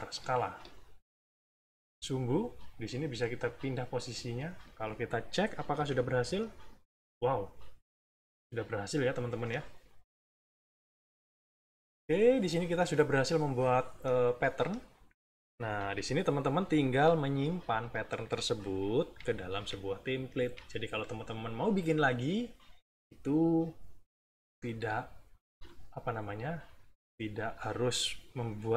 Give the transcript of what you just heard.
tak skala. Sumbu di sini bisa kita pindah posisinya. Kalau kita cek apakah sudah berhasil, wow, sudah berhasil ya teman-teman ya. Oke, di sini kita sudah berhasil membuat pattern. Nah, di sini teman-teman tinggal menyimpan pattern tersebut ke dalam sebuah template. Jadi kalau teman-teman mau bikin lagi, itu tidak tidak harus membuat